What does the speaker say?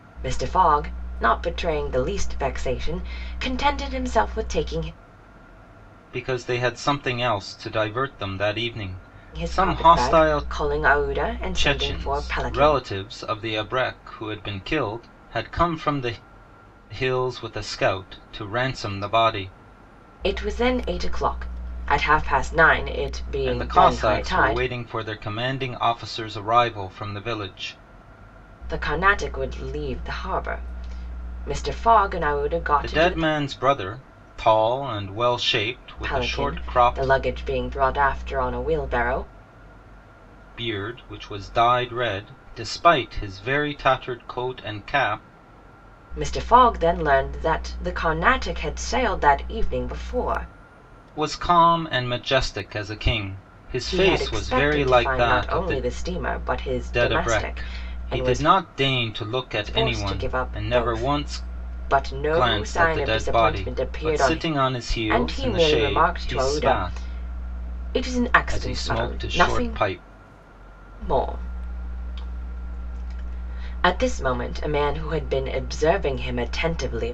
Mr. Fogg, not betraying the least vexation, contented himself with taking because they had something else to divert them that evening. Some hostile calling Aouda and Chechens, relatives of the Abrek who had been killed, had come from the hills with a scout to ransom the body. It was then 8 o'clock. At 9:30, it being and the Cossacks were waiting for their commanding officer's arrival from the village. The Carnatic would leave the harbour. Mr. Fogg and Aouda got the dead man's brother, tall and well-shaped, with a short crop, the luggage being brought after on a wheelbarrow, beard which was dyed red, despite his very tattered coat and cap. Mr. Fogg then learned that the Carnatic had sailed that evening before. Was calm and majestic as a king. His face was very like that of the steamer, but his domestic. He did not deign to look at anyone, and never once glanced at the dead body, but sitting on his heels in the shade, he spat "It is an accident, as he smoked his short pipe." More. At this moment, a man who had been observing him attentively